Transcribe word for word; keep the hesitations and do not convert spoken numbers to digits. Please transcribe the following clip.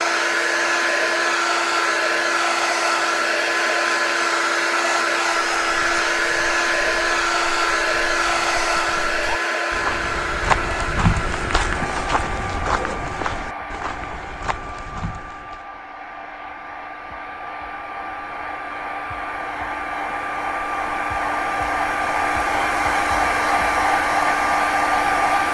(no speech)